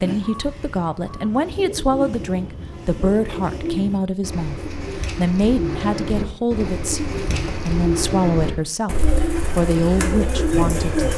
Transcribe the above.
Then he took the goblet, and when he had swallowed the drink, the bird heart came out of his mouth. The maiden had to get hold of it secretly, and then swallow it herself, for the old witch wanted to